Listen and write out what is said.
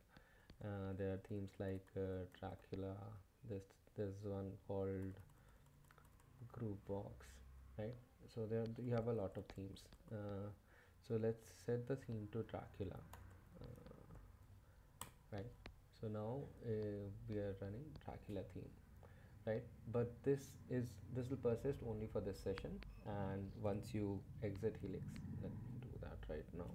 There are themes like Dracula. There's one called Groovebox, right? So there you have a lot of themes. So let's set the theme to Dracula, right? So now we are running Dracula theme, right? But this will persist only for this session, and once you exit Helix, let me do that right now.